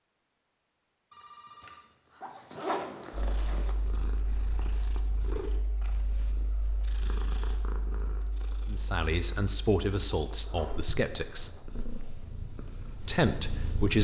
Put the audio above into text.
Sallies and sportive assaults of the skeptics. Tempt, which is